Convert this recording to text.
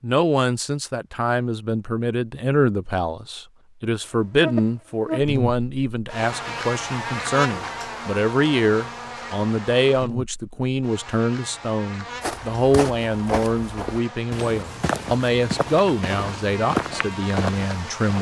No one since that time has been permitted to enter the palace. It is forbidden for anyone even to ask a question concerning it. But every year, on the day on which the queen was turned to stone, the whole land mourns with weeping and wailing. "Thou mayest go now, Zadok," said the young man, trembling.